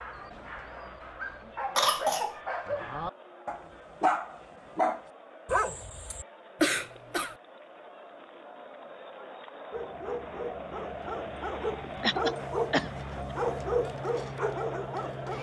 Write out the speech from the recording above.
(no speech)